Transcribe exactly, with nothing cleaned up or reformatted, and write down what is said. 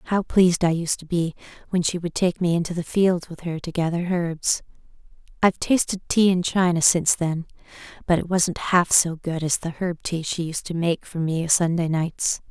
How pleased I used to be when she would take me into the fields with her to gather herbs. I've tasted tea in China since then, but it wasn't half so good as the herb tea she used to make for me Sunday nights.